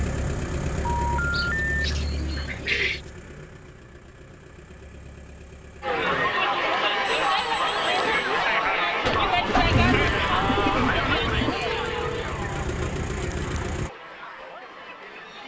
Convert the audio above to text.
(no speech)